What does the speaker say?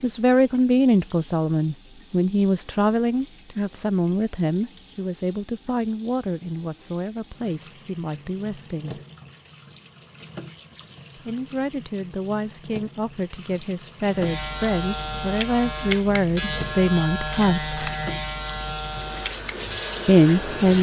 It was very convenient for Solomon. When he was traveling, to have someone with him, he was able to find water in whatsoever place he might be resting. In gratitude the wise king offered to give his feathered friends whatever reward they might ask. In